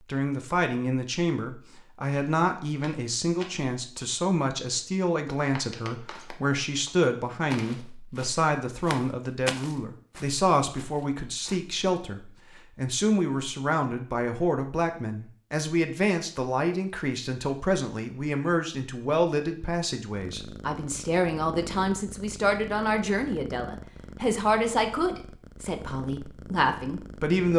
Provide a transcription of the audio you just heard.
During the fighting in the chamber, I had not even a single chance to so much as steal a glance at her where she stood behind me, beside the throne of the dead ruler. They saw us before we could seek shelter, and soon we were surrounded by a horde of black men. As we advanced, the light increased until presently we emerged into well-lit passageways. I've been staring all the time since we started on our journey, Adela. As hard as I could, said Polly, laughing. But even though